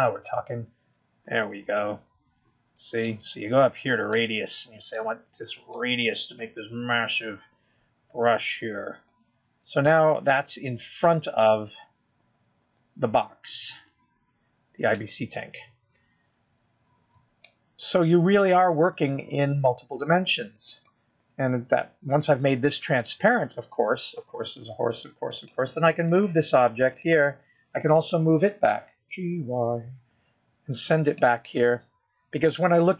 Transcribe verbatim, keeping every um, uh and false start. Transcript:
Now we're talking. There we go. See? So you go up here to radius, and you say, I want this radius to make this massive brush here. So now that's in front of the box, the I B C tank. So you really are working in multiple dimensions. And that once I've made this transparent, of course, of course, there's a horse, of course, of course, then I can move this object here. I can also move it back, G Y, and send it back here. Because when I look